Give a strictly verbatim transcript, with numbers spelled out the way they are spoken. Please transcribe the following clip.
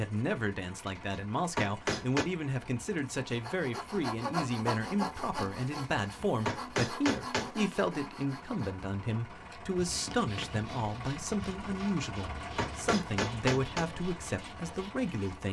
had never danced like that in Moscow, and would even have considered such a very free and easy manner improper and in bad form, but here he felt it incumbent on him to astonish them all by something unusual, something they would have to accept as the regular thing.